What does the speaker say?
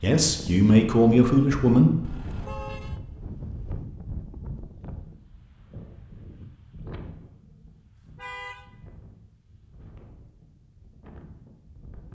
Yes, you may call me a foolish woman.